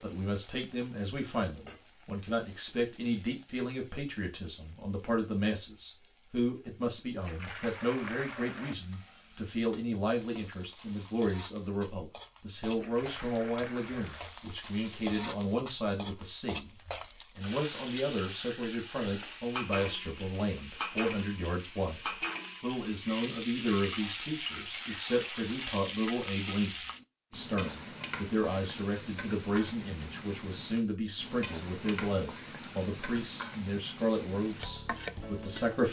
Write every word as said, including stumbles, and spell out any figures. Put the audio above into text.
but we must take them as we find them. One cannot expect any deep feeling of patriotism on the part of the masses, who, it must be owned, have no very great reason to feel any lively interest in the glories of the Republic. This hill rose from a wide lagoon, which communicated on one side with the sea, and was on the other separated from it only by a strip of land, four hundred yards wide. Little is known of either of these teachers, except that he taught little Abe Lincoln stern, with their eyes directed to the brazen image which was soon to be sprinkled with their blood, while the priests in their scarlet robes, with the sacrifice